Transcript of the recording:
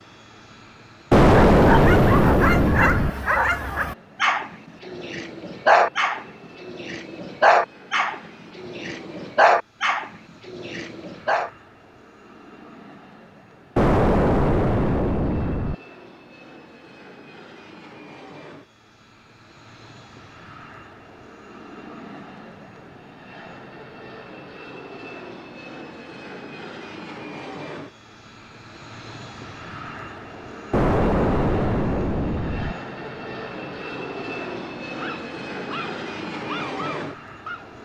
(no speech)